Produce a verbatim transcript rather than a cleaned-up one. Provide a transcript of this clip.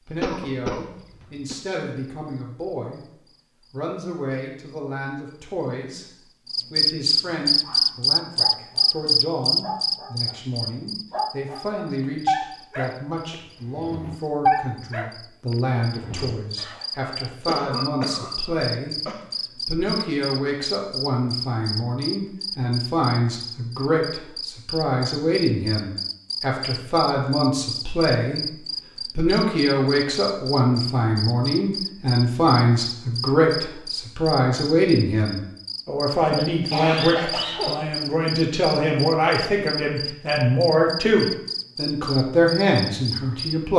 Pinocchio, instead of becoming a boy, runs away to the land of toys with his friend Lamprick. Toward dawn the next morning, they finally reached that much longed-for country, the land of toys. After five months of play, Pinocchio wakes up one fine morning and finds a great surprise awaiting him. After five months of play, Pinocchio wakes up one fine morning and finds a great surprise awaiting him. Or if I meet Lamprick, I am going to tell him what I think of him and more too. Then clap their hands in hearty applause.